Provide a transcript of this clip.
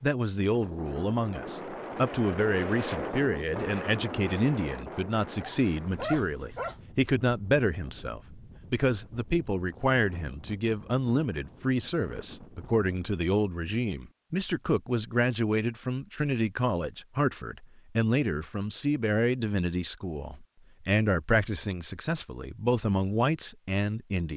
That was the old rule among us. Up to a very recent period, an educated Indian could not succeed materially. He could not better himself, because the people required him to give unlimited free service according to the old regime. Mr. Cook was graduated from Trinity College, Hartford, and later from Seabury Divinity School, and are practicing successfully both among whites and Indians.